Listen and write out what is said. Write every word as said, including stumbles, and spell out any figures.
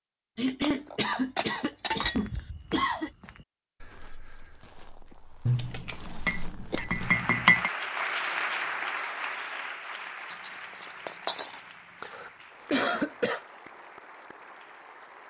(no speech)